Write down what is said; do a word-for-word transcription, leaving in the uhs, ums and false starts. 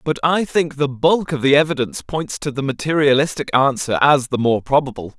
but I think the bulk of the evidence points to the materialistic answer as the more probable.